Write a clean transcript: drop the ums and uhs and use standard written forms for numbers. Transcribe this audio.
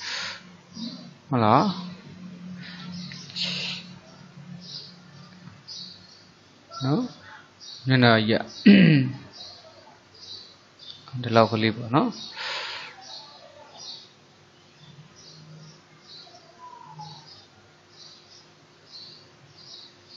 Voilà. No? Nên là dạ. Để lau clip của nó.